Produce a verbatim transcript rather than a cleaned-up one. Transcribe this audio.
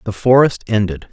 The forest ended.